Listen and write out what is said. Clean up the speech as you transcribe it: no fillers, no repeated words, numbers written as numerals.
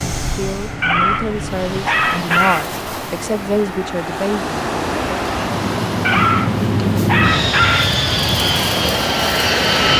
field, military service, and the north, except those which are debatable.